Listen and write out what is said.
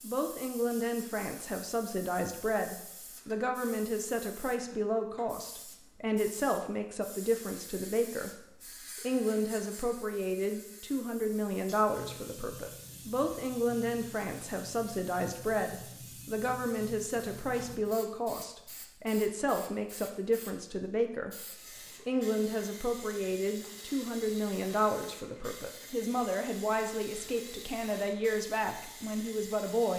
Both England and France have subsidized bread. The government has set a price below cost, and itself makes up the difference to the baker. England has appropriated $200 million for the purpose. Both England and France have subsidized bread. The government has set a price below cost, and itself makes up the difference to the baker. England has appropriated $200 million for the purpose. His mother had wisely escaped to Canada years back when he was but a boy.